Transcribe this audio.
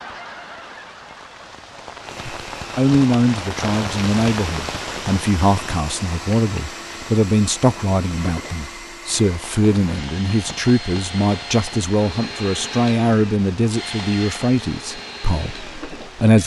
Only one of the tribes in the neighbourhood and a few half-castes like Warrigal would have been stock riding about them. Sir Ferdinand and his troopers might just as well hunt for a stray Arab in the deserts of the Euphrates, Cobb. And as